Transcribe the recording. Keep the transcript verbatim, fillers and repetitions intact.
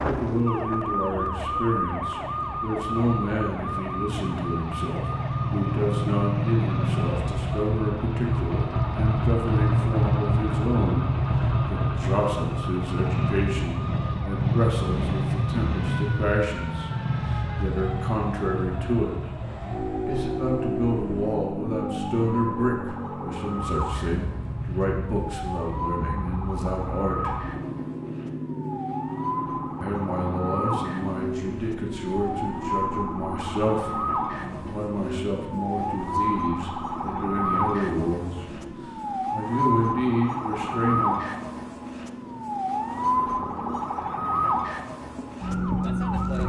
Put the Lord into our experience. There's no man, if he listened to himself, who does not in himself discover a particular and governing form of his own, that jostles his education and wrestles with the tempest of passions that are contrary to it. Is it not to build a wall without stone or brick, or some such thing, to write books without learning and without art? And my laws and my judicature to judge of myself, apply myself more to these than to any other laws. I do indeed restrain them.